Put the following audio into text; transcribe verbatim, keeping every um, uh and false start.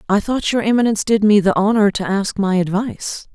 I thought your Eminence did me the honor to ask my advice.